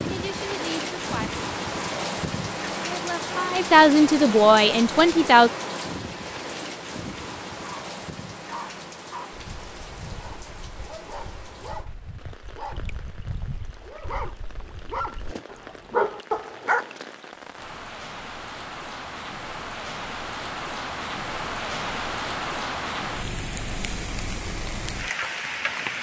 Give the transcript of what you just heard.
It left 5,000 to the boy and 20,000.